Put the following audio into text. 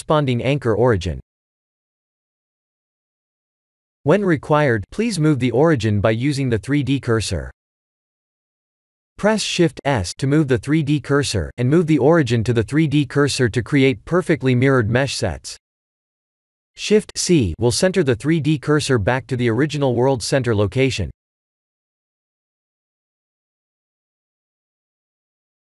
corresponding anchor origin. When required, please move the origin by using the 3D cursor. Press Shift-S to move the 3D cursor, and move the origin to the 3D cursor to create perfectly mirrored mesh sets. Shift-C will center the 3D cursor back to the original world center location.